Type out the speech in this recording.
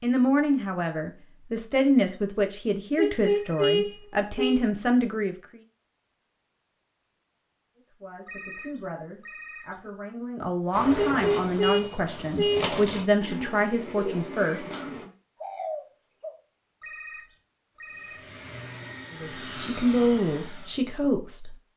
In the morning, however, the steadiness with which he adhered to his story obtained him some degree of credence. It was that the two brothers, after wrangling a long time on the knotted question which of them should try his fortune first, she condoled, she coaxed,